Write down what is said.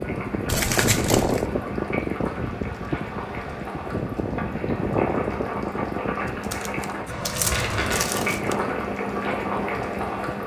(no speech)